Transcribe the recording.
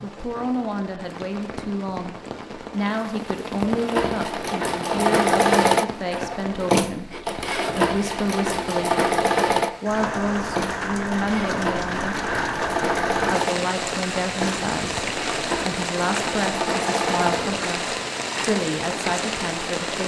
But poor Onawandah had waited too long. Now he could only look up and hear lovely little Fegs bent over him, and whisper wistfully, "Wild boys, you remember Onawandah?" As the light went out in his eyes, and his last breath was a smile from her, silly outside the tent where the